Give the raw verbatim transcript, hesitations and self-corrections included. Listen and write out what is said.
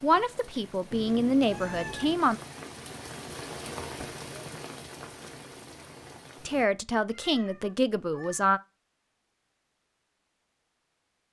One of the people being in the neighborhood came on terror to tell the king that the Gigaboo was on